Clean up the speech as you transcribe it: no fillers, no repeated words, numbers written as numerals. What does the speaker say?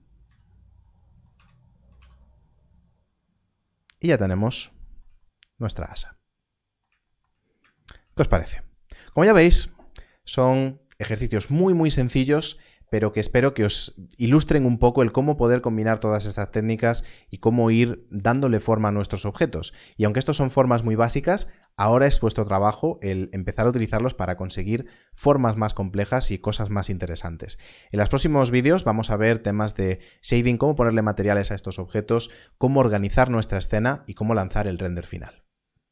Y ya tenemos nuestra asa. ¿Qué os parece? Como ya veis, son ejercicios muy sencillos, pero que espero que os ilustren un poco el cómo poder combinar todas estas técnicas y cómo ir dándole forma a nuestros objetos. Y aunque estos son formas muy básicas, ahora es vuestro trabajo el empezar a utilizarlos para conseguir formas más complejas y cosas más interesantes. En los próximos vídeos vamos a ver temas de shading, cómo ponerle materiales a estos objetos, cómo organizar nuestra escena y cómo lanzar el render final.